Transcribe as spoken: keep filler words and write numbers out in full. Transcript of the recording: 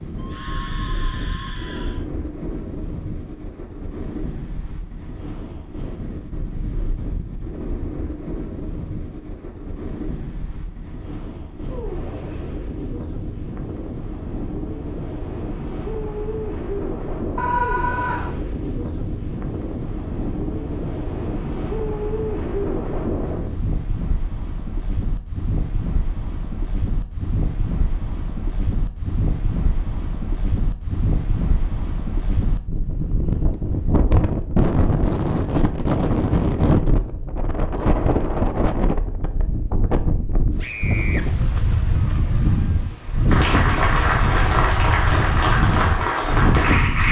(no speech)